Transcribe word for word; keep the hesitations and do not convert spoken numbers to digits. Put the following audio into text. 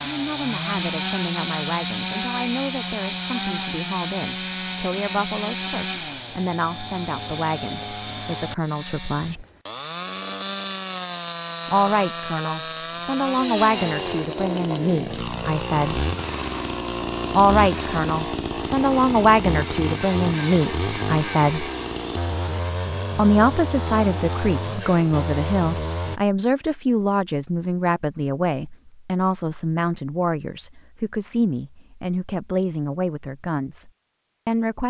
I'm not in the habit of sending out my wagons until I know that there is something to be hauled in. Kill your buffaloes first, and then I'll send out the wagons," was the Colonel's reply. "All right, Colonel. Send along a wagon or two to bring in the meat," I said. "All right, Colonel. Send along a wagon or two to bring in the meat," I said. On the opposite side of the creek, going over the hill, I observed a few lodges moving rapidly away, and also some mounted warriors who could see me and who kept blazing away with their guns, and requested